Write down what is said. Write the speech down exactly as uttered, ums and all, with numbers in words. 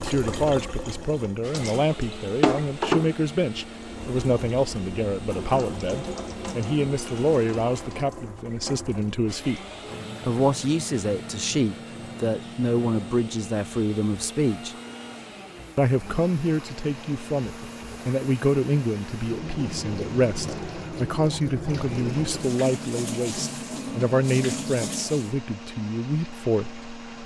Sieur Defarge put this provender in the lamp he carried on the shoemaker's bench. There was nothing else in the garret but a pallet bed, and he and Mister Lorry roused the captive and assisted him to his feet. Of what use is it to sheep that no one abridges their freedom of speech? I have come here to take you from it, and that we go to England to be at peace and at rest. I cause you to think of your useful life laid waste, and of our native France so wicked to you. Weep for it.